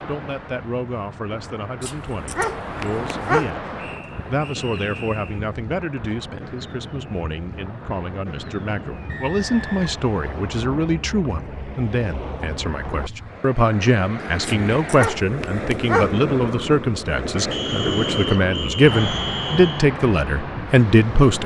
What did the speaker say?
Don't let that rogue off for less than 120. Yours, Leanne. Vavasor, therefore, having nothing better to do, spent his Christmas morning in calling on Mr. Magruin. Well, listen to my story, which is a really true one, and then answer my question. Whereupon Jem, asking no question and thinking but little of the circumstances under which the command was given, did take the letter and did post it.